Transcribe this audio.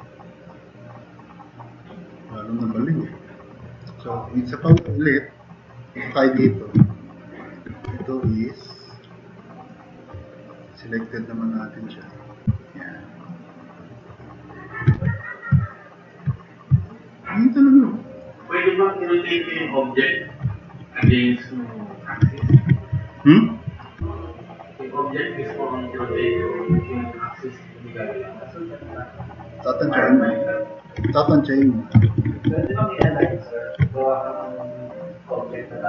Nonton balik ya. So, isa pa ulit tayo dito. Ito is selected naman natin siya. Yan. Dito lang yun. Pwede bang i-rotate yung object against axis? Yung object is po ang i-rotate yung axis hindi gagawin. Tatansyahin mo. Pwede bang i-align, sir? Gawa ka ng object na